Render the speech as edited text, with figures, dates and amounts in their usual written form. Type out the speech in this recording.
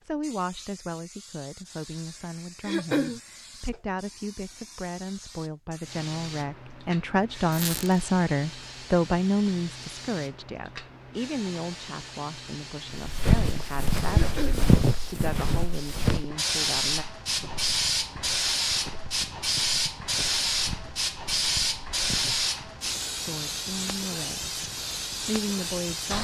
So he washed as well as he could, hoping the sun would dry him, picked out a few bits of bread unspoiled by the general wreck, and trudged on with less ardor, though by no means discouraged yet. Even the old chap lost in the bush in Australia had a savage with him. He dug a hole in the tree and pulled out a knife. Sword flinging away, leaving the boys